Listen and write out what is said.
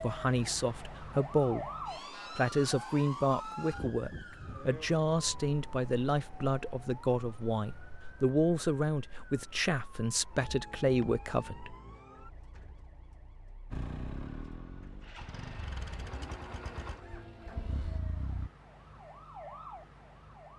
for honey soft, her bowl, platters of green bark wickerwork, a jar stained by the lifeblood of the god of wine. The walls around with chaff and spattered clay were covered.